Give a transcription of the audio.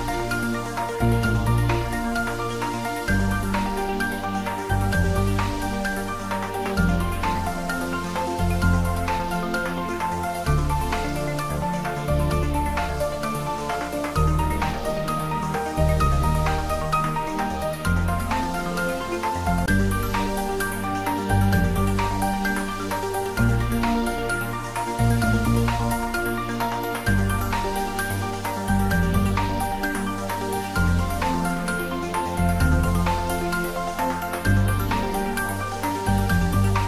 (no speech)